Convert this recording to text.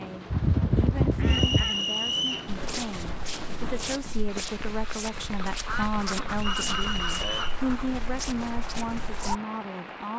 Even a feeling of embarrassment and pain was associated with the recollection of that calm and elegant being, whom he had recognized once as the model of all